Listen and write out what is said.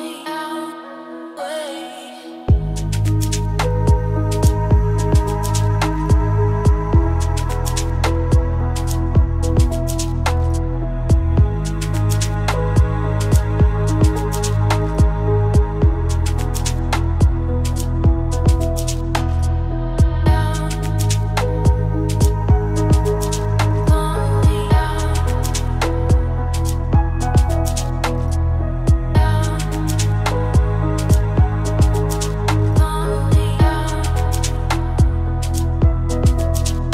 (no speech)